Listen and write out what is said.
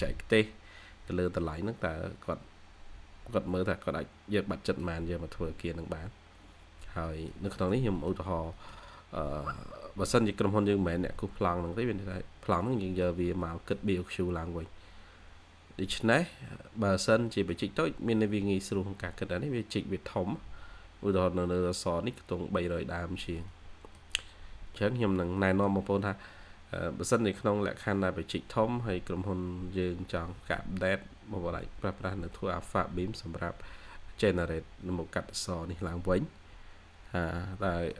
chạy tê từ lơ từ lại nước ta còn mới thật còn lại giờ bật trận màn giờ mà thừa kia đừng bán rồi nước thằng ấy nhưng mà họ và sân chỉ cầm hôn như mẹ nè cũng plan bằng cái bên này plan những giờ vì mà kết biểu siêu lang quỳnh đi này bà sân chỉ bị chích tối mình vì nghĩ sử dụng cả cái đấy vì chích bị thống vừa đó nó xóa nick tụng bày rồi đam chiên chẳng hiểm nặng này nó một phone ha bà sân thì không lại khăn là bị chích thống hay cầm hôn dương chọn cảm đẹp mà vào lại ra nữa thua alpha beam sầm rạp generate một cặp xóa này làm quánh tại